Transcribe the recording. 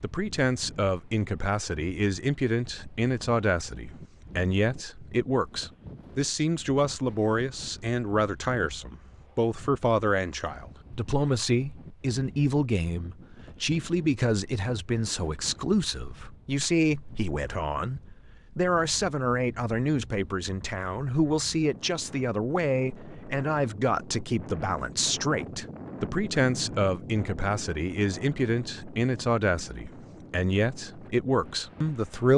The pretense of incapacity is impudent in its audacity, and yet it works. This seems to us laborious and rather tiresome, both for father and child. Diplomacy is an evil game, chiefly because it has been so exclusive. You see, he went on, there are 7 or 8 other newspapers in town who will see it just the other way, and I've got to keep the balance straight. The pretense of incapacity is impudent in its audacity, and yet it works. The thrill